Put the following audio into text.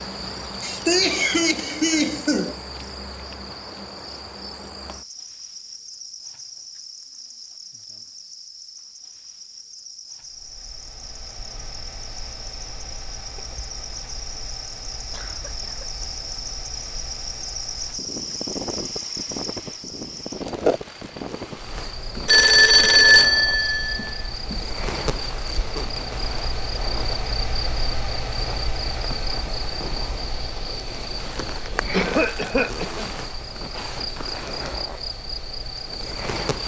(no speech)